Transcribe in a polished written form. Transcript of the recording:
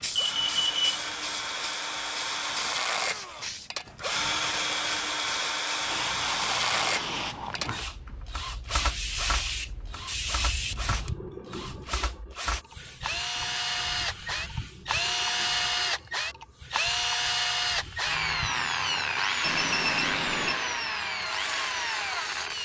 (no speech)